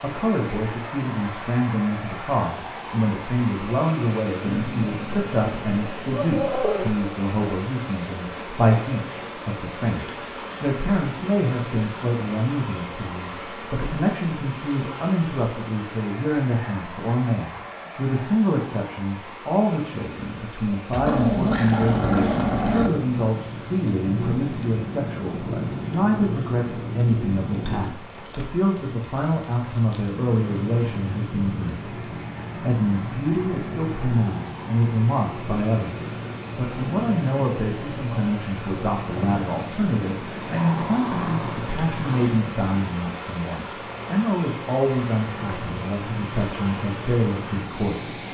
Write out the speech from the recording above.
A colored boy succeeded in scrambling into the car, and when the train was well under way again, he was tripped up and seduced, to use the hobo euphemism, by each of the train. Their parents may have been slightly uneasy at first, but the connection continued uninterruptedly for a year and a half or more. With a single exception, all the children between 5 and 14 years of age should have indulged freely in promiscuous sexual play. Neither regrets anything of the past, but feels that the final outcome of their earlier relation has been good. Edna's beauty is still pronounced and is remarked by others, but from what I know of their disinclination to adopt the latter alternative, I am inclined to think that the passion may be dying somewhat. Emerald is always unhappy unless his affections have failed his course.